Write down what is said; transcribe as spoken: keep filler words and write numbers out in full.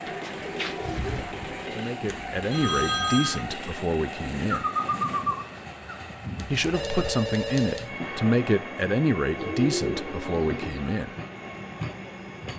to make it, at any rate, decent before we came in. He should have put something in it to make it, at any rate, decent before we came in.